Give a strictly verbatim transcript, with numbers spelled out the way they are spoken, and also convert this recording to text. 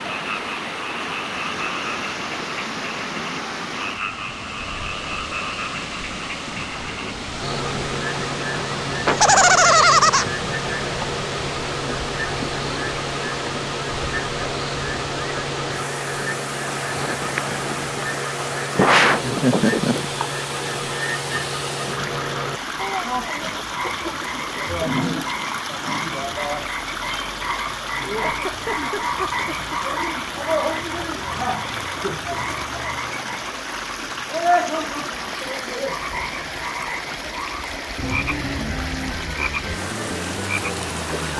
(no speech)